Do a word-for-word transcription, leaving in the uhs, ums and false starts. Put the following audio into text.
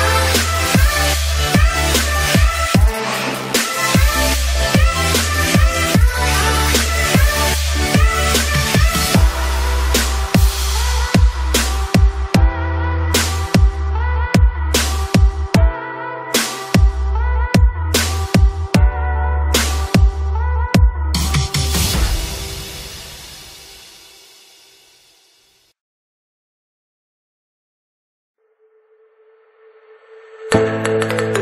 (no speech)